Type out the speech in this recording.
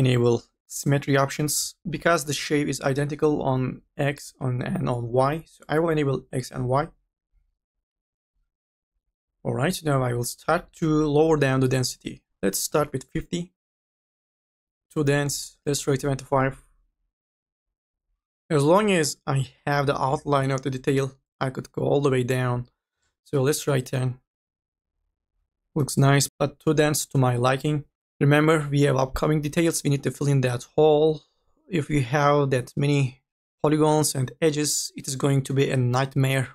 enable symmetry options because the shape is identical on X and on Y. So I will enable X and Y. All right, now I will start to lower down the density. Let's start with 50. Too dense, let's try 25. As long as I have the outline of the detail, I could go all the way down. So let's try 10. Looks nice, but too dense to my liking. Remember, we have upcoming details. We need to fill in that hole. If you have that many polygons and edges, it is going to be a nightmare